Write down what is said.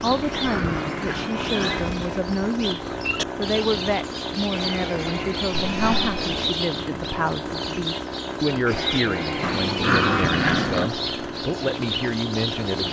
All the time that she saved them was of no use, for they were vexed more than ever when she told them how happy she lived at the palace of the Beast. "In your hearing, my dear Marietta, don't let me hear you mention it again.